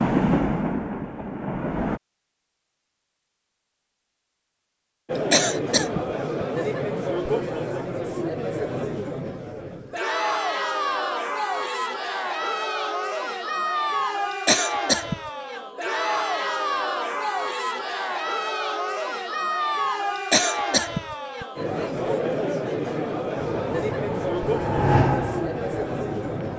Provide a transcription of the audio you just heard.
(no speech)